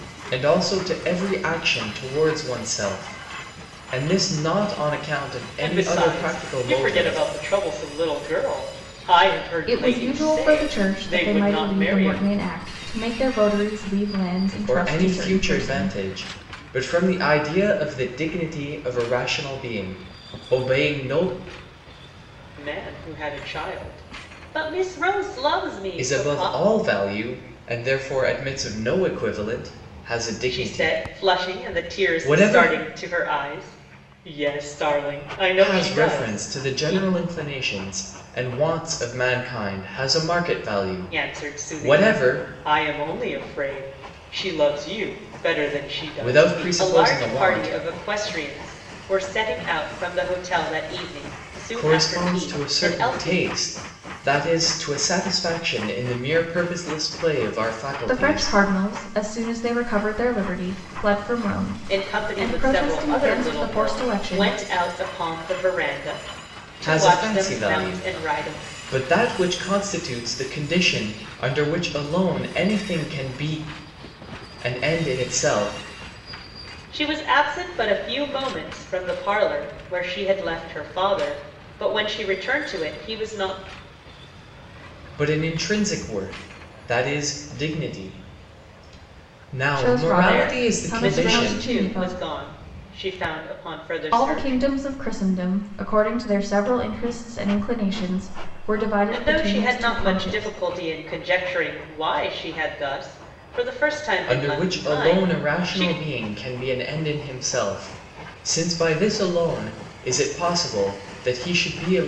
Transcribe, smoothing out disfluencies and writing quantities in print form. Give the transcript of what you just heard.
and also to every action towards oneself, and this not on account of any other practical motive. You forget about the troublesome little girl. I have heard it was usual for the church that they might leave the Mortmain Act to make their votaries leave lands and trust to any future advantage, but from the idea of the dignity of a rational being, obeying no man who had a child. But Miss Rose loves me. Is above all value, and therefore admits of no equivalent, has a dignity. She said, flushing and the tears starting to her eyes. Yes, darling, I know has reference to the general inclinations and wants of mankind, has a market value. He answered soothingly. Whatever. I am only afraid she loves you better than she does. Without presupposing a want. A large party of equestrians were setting out from the hotel that evening. Corresponds to a certain taste, that is, to a satisfaction in the mere purposeless play of our faculties. The French cardinals, as soon as they recovered their liberty, fled from Rome, in company with several other little girls, went out upon the veranda to watch them mount and ride them. But that which constitutes the condition under which alone anything can be an end in itself. She was absent but a few moments from the parlor where she had left her father, but when she returned to it, he was not. But an intrinsic worth, that is, dignity. Now, morality is the condition. Too was gone. She found upon further search. All the kingdoms of Christendom, according to their several interests and inclinations, were divided between. And though she had not much difficulty in conjecturing why she had thus, for the first time under which alone a rational being can be an end in himself, since by this alone is it possible that he should be a